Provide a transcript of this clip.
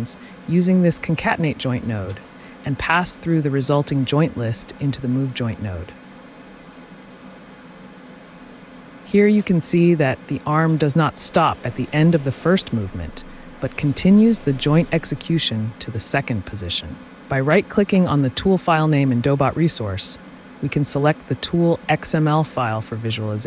using this concatenate joint node and pass through the resulting joint list into the move joint node. Here you can see that the arm does not stop at the end of the first movement, but continues the joint execution to the second position. By right-clicking on the tool file name in Dobot resource, we can select the tool XML file for visualization.